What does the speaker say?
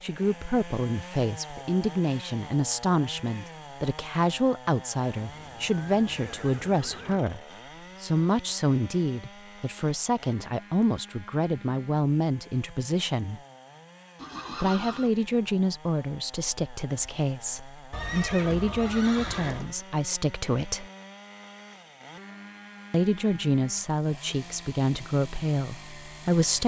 She grew purple in the face with indignation and astonishment that a casual outsider should venture to address her, so much so indeed that for a second I almost regretted my well-meant interposition. But I have Lady Georgina's orders to stick to this case. Until Lady Georgina returns, I stick to it. Lady Georgina's sallow cheeks began to grow pale. I was